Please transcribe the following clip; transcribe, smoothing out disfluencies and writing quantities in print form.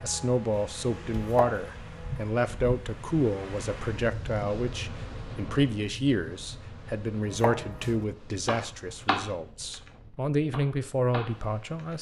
A snowball soaked in water and left out to cool was a projectile which, in previous years, had been resorted to with disastrous results. On the evening before our departure, I